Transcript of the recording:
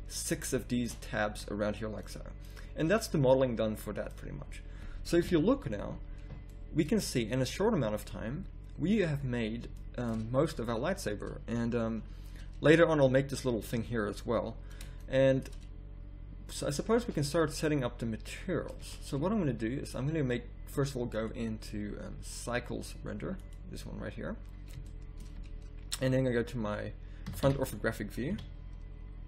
6 of these tabs around here like so. And that's the modeling done for that pretty much. So if you look now, we can see in a short amount of time, we have made most of our lightsaber. And later on I'll make this little thing here as well. And so I suppose we can start setting up the materials. So what I'm going to do is I'm going to first of all go into Cycles Render, this one right here. And then I go to my front orthographic view.